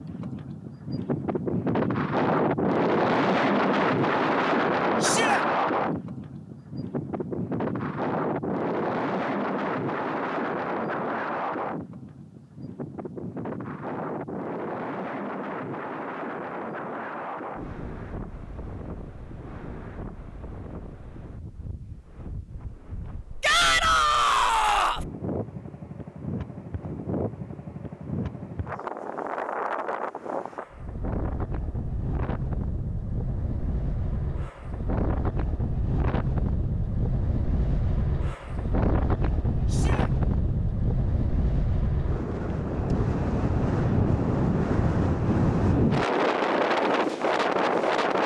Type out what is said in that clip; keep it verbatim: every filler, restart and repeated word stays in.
(no speech)